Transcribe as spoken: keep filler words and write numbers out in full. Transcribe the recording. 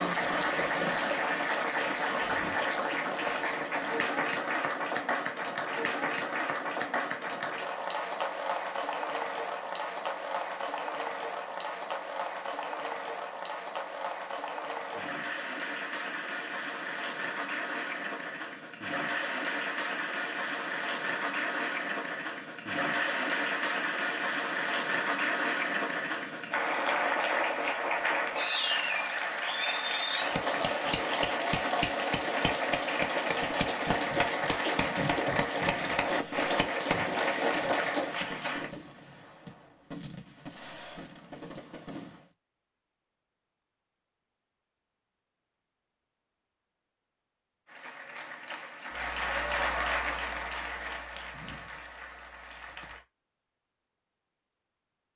(no speech)